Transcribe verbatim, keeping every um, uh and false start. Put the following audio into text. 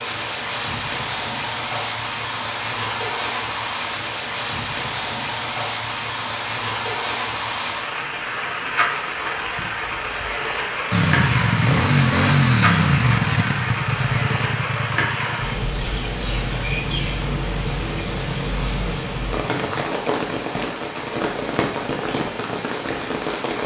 (no speech)